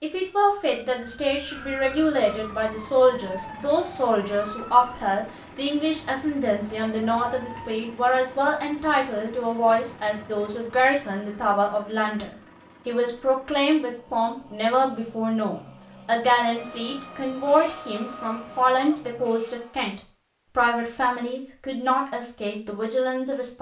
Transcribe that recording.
If it were fit that the state should be regulated by the soldiers, those soldiers who upheld the English ascendancy on the north of the Tweed were as well entitled to a voice as those who garrisoned the Tower of London. He was proclaimed with pomp never before known. A gallant fleet convoyed him from Holland to the coast of Kent. Private families could not escape the vigilance of his